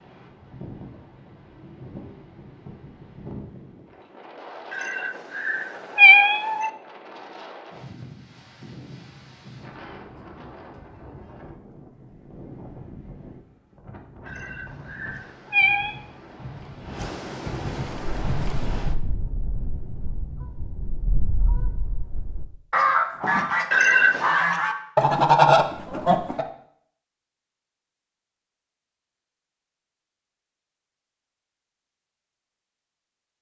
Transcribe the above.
(no speech)